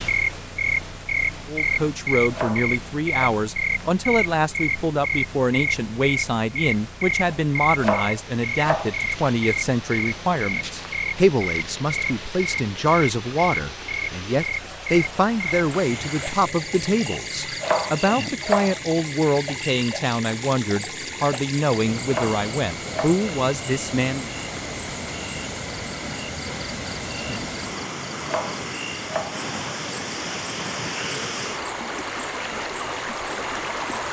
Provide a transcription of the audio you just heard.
Old coach road for nearly 3 hours, until at last we pulled up before an ancient wayside inn which had been modernized and adapted to 20th century requirements. Table legs must be placed in jars of water, and yet they find their way to the top of the tables. About the quiet old world decaying town I wondered, hardly knowing whither I went. Who was this man?